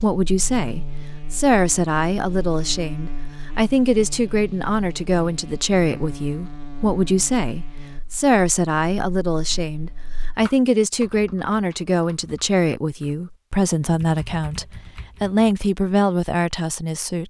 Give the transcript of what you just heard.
What would you say?" "Sir," said I, a little ashamed, "I think it is too great an honor to go into the chariot with you." "What would you say?" "Sir," said I, a little ashamed, "I think it is too great an honor to go into the chariot with you." Presents on that account. At length he prevailed with Aretas and his suit.